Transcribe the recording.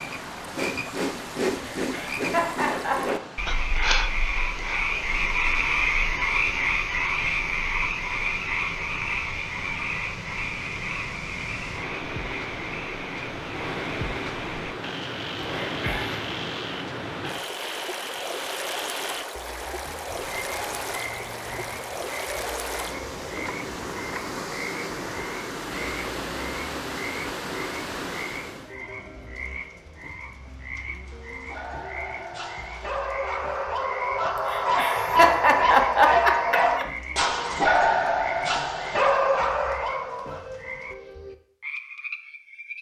(no speech)